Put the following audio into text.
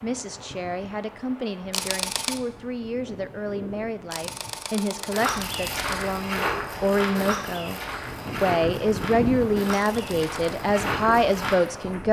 Mrs. Cherry had accompanied him during 2 or 3 years of their early married life in his collecting trips along the Orinoco Way is regularly navigated as high as boats can go.